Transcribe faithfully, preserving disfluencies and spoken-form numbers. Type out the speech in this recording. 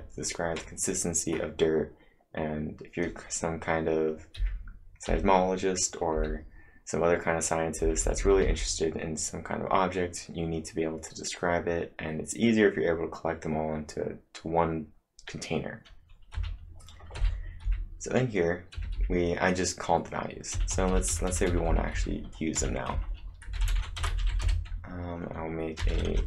describes consistency of dirt. And if you're some kind of seismologist or some other kind of scientist that's really interested in some kind of object, you need to be able to describe it, and it's easier if you're able to collect them all into to one container. So then here we I just called the values. So let's let's say we want to actually use them now. Um, I'll make a